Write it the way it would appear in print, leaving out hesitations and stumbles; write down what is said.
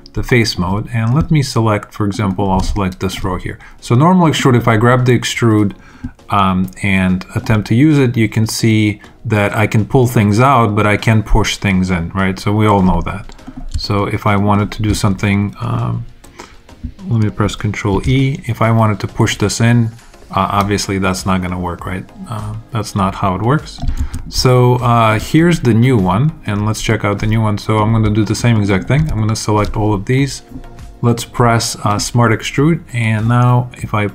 the face mode, and let me select, for example, I'll select this row here. So normal extrude, if I grab the extrude and attempt to use it, you can see that I can pull things out, but I can push things in, right? So we all know that. So if I wanted to do something, let me press Control E. If I wanted to push this in, obviously that's not going to work, right? That's not how it works. So here's the new one, and let's check out the new one. So I'm going to do the same exact thing. I'm going to select all of these. Let's press Smart Extrude, and now if I